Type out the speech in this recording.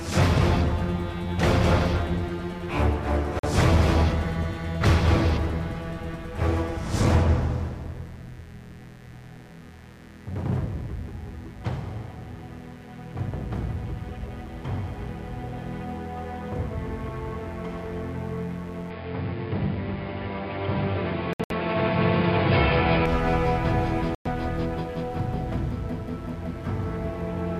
(no speech)